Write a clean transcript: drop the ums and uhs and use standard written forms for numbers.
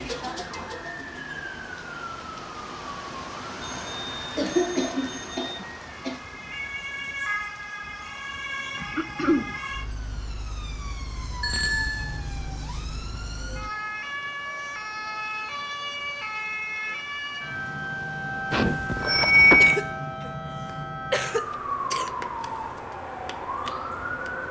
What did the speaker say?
(no speech)